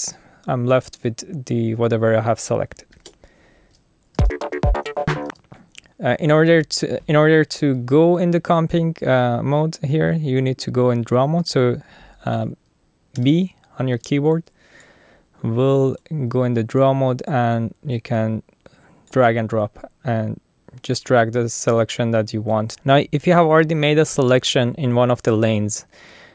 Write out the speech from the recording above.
I'm left with the whatever I have selected. In order to go in the comping mode here, you need to go in draw mode. So B on your keyboard will go in the draw mode, and you can drag and drop and just drag the selection that you want. Now, if you have already made a selection in one of the lanes,